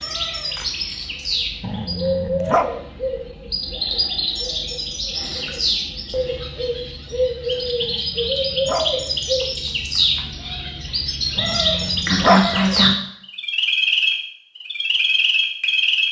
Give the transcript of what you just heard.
Kakak Pajak